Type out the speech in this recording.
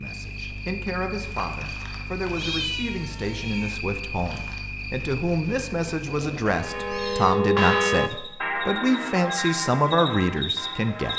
message in care of his father, for there was a receiving station in the Swift home, and to whom this message was addressed Tom did not say, but we fancy some of our readers can guess.